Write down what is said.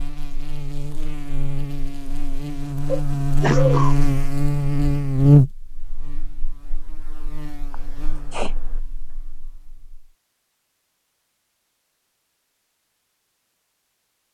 (no speech)